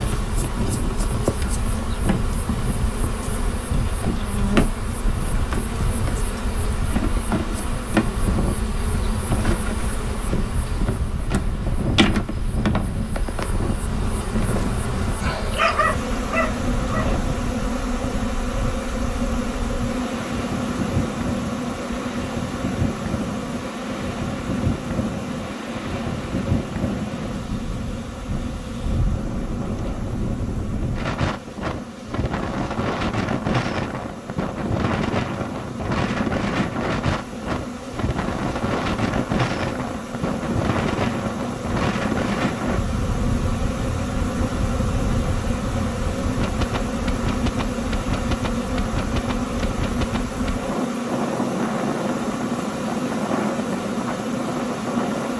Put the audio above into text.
(no speech)